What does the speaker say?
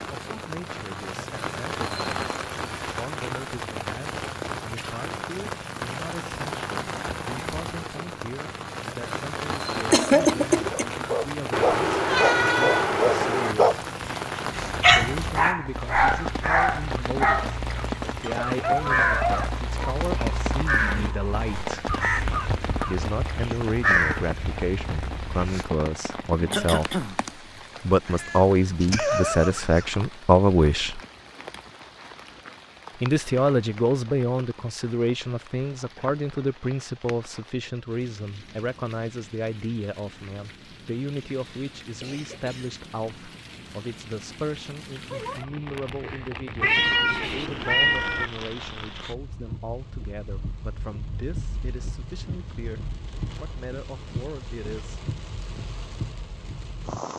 Was auch Nature hier one below the head, and the far field is not essential. The important thing here is that something is going on. We are the only because this is power in the motive. Yeah, I only like that. It's power of seeing in the light. It's not an original gratification coming to us of itself, but must always be the satisfaction of a wish. In this theology goes beyond the consideration of things according to the principle of sufficient reason and recognizes the idea of man, the unity of which is re-established out of its dispersion into innumerable individuals, through the bond of generation which holds them all together. But from this it is sufficiently clear what matter of world it is.